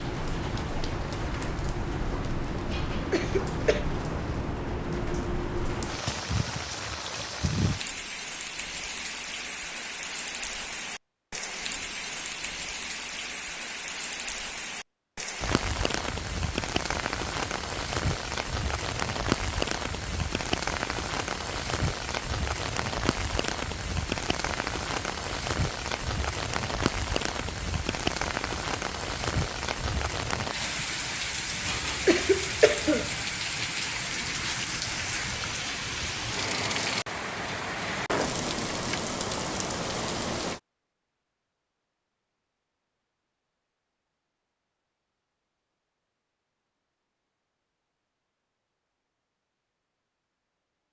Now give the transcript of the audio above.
(no speech)